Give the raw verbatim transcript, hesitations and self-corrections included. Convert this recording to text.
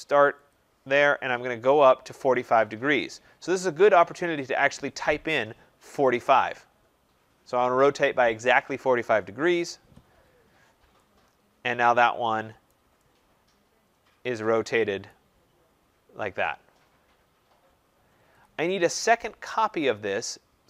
start there, and I'm going to go up to forty-five degrees. So this is a good opportunity to actually type in forty-five. So I want to rotate by exactly forty-five degrees. And now that one is rotated like that. I need a second copy of this